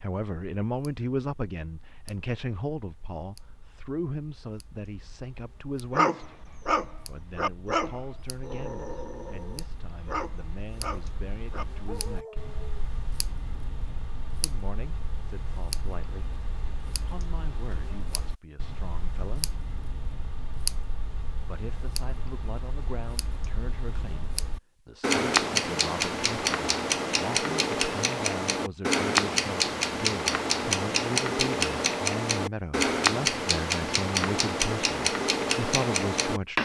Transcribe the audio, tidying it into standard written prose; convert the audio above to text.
However, in a moment he was up again, and catching hold of Paul, threw him so that he sank up to his waist. But then it was Paul's turn again, and this time the man was buried up to his neck. "Good morning," said Paul politely. "Upon my word, you must be a strong fellow." But if the sight of the blood on the ground turned her faint, the sight of the robber walking upon the ground was a greater shock still, and what little baby lying in the meadow, left there by some wicked person, who thought it was too much